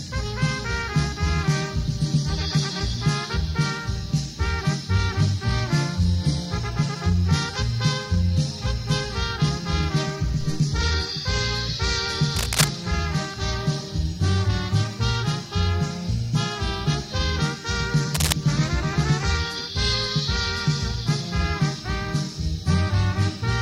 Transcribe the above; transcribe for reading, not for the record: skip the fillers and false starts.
(no speech)